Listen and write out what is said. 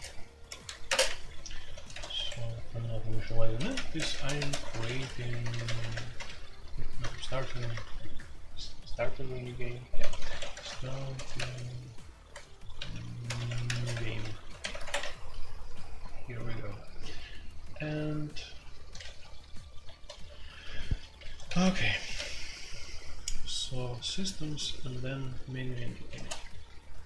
So vanaf hoe zo element is I'm creating starting a new game. Yeah. Starting new game. Here we go. And okay. So systems and then menu entity.